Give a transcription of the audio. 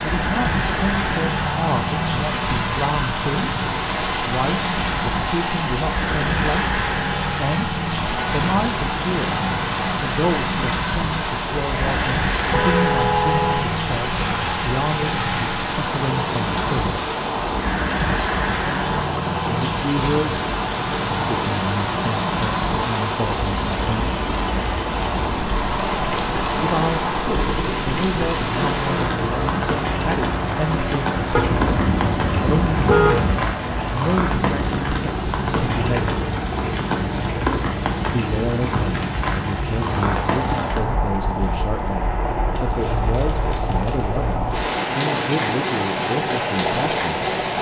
It has only one arm which not the brown tail, white with streaking without turning light, and the knife appears to those who have seen the pure water thin by thin with salt, yarning with trickling from the stone. Is it three words? Sydney asked him as the unfolding continued. If I put a little more than half of it, that is amply sufficient. I only wonder that no direction can be made. He glared at him as he put his wooden foot close to his shirt leg. If it was for some other weapon, some good liquid surfacing faster,